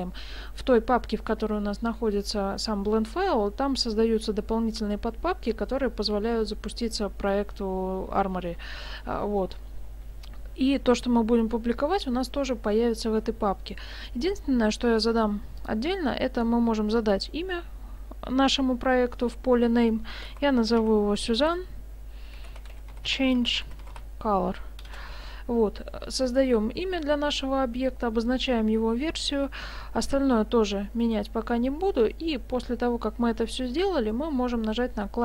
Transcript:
В той папке, в которой у нас находится сам blend-файл, там создаются дополнительные подпапки, которые позволяют запуститься проекту Armory. Вот. И то, что мы будем публиковать, у нас тоже появится в этой папке. Единственное, что я задам отдельно, это мы можем задать имя нашему проекту в поле name. Я назову его Suzanne Change Color. Вот. Создаем имя для нашего объекта, обозначаем его версию. Остальное тоже менять пока не буду. И после того, как мы это все сделали, мы можем нажать на клавишу